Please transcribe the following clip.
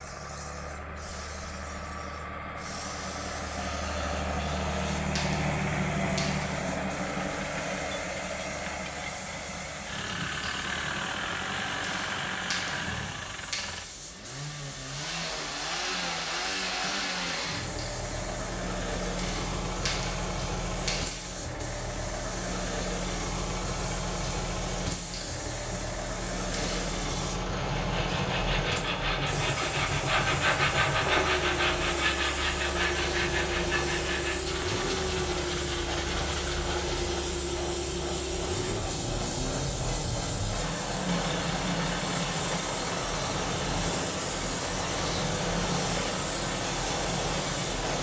(no speech)